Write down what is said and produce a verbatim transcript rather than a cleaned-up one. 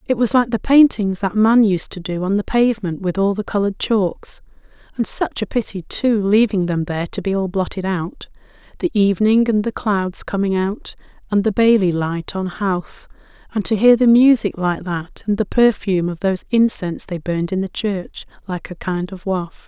It was like the paintings that man used to do on the pavement with all the coloured chalks, and such a pity too, leaving them there to be all blotted out, the evening and the clouds coming out, and the Bailey light on Howth, and to hear the music like that, and the perfume of those incense they burned in the church, like a kind of waft.